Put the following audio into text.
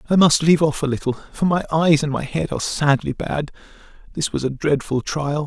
I must leave off a little, for my eyes and my head are sadly bad. This was a dreadful trial.